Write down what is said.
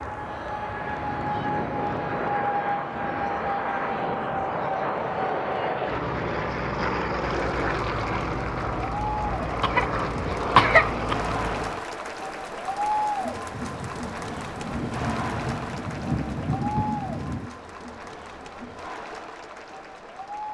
(no speech)